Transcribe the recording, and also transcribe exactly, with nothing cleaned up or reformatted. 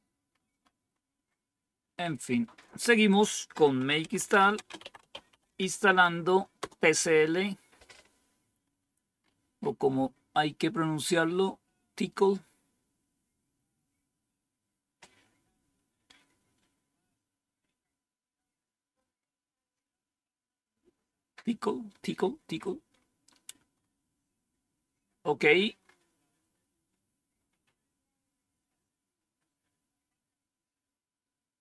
En fin, seguimos con Make Install, instalando P C L, o como hay que pronunciarlo, Tickle. Tickle, tickle, tickle. Ok.